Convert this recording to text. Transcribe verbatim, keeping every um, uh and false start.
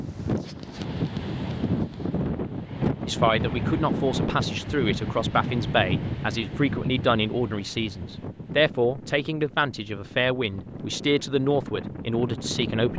satisfied that we could not force a passage through it across Baffin's Bay, as is frequently done in ordinary seasons. Therefore, taking advantage of a fair wind, we steered to the northward in order to seek an opening.